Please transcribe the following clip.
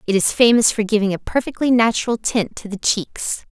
It is famous for giving a perfectly natural tint to the cheeks.